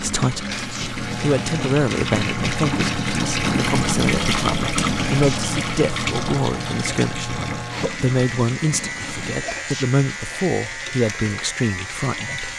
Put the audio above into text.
His taunting, who had temporarily abandoned my focus on the commissary of the club, in order to seek death or glory from the skirmish. They made one instantly forget that the moment before he had been extremely frightened.